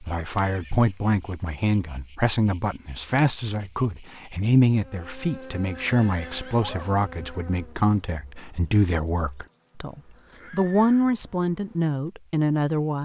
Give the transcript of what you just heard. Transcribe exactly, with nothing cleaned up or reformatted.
I fired point blank with my handgun, pressing the button as fast as I could and aiming at their feet to make sure my explosive rockets would make contact and do their work. The one resplendent note in an otherwise